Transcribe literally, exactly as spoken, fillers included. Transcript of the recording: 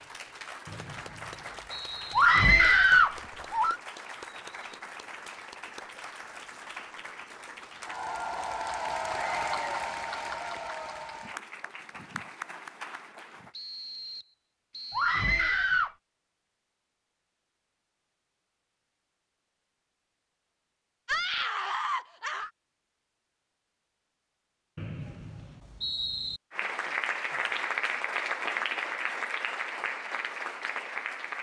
(no speech)